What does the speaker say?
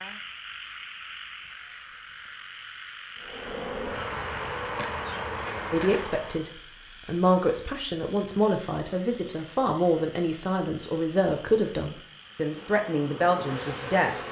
Lydia expected, and Margaret's passion at once mollified her visitor far more than any silence or reserve could have done. Threatening the Belgians with death